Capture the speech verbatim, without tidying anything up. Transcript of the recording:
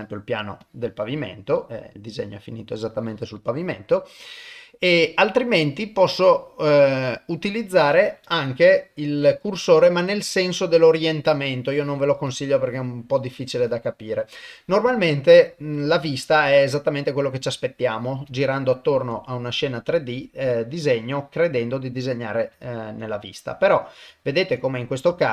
il piano del pavimento, eh, il disegno è finito esattamente sul pavimento, e altrimenti posso eh, utilizzare anche il cursore ma nel senso dell'orientamento. Io non ve lo consiglio perché è un po' difficile da capire. Normalmente mh, la vista è esattamente quello che ci aspettiamo girando attorno a una scena tre D eh, disegno, credendo di disegnare eh, nella vista, però vedete come in questo caso